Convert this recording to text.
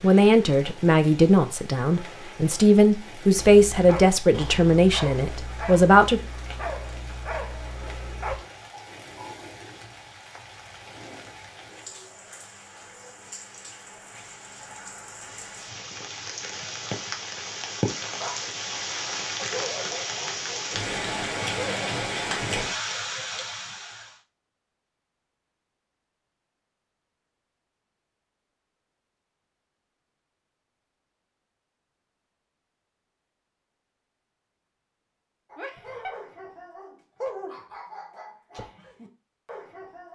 When they entered, Maggie did not sit down, and Stephen, whose face had a desperate determination in it, was about to...